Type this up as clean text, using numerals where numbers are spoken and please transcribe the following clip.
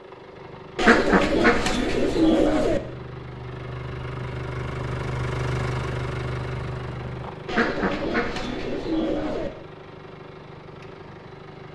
(no speech)